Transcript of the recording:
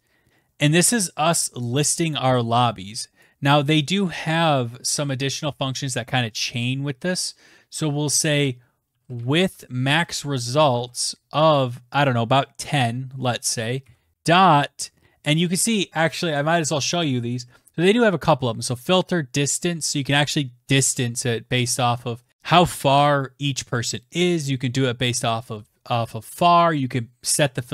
And this is us listing our lobbies. Now they do have some additional functions that kind of chain with this. So we'll say with max results of, I don't know, about 10, let's say, dot, and you can see, actually, I might as well show you these. So they do have a couple of them. So filter distance, so you can actually distance it based off of how far each person is. You can do it based off of far. You can set the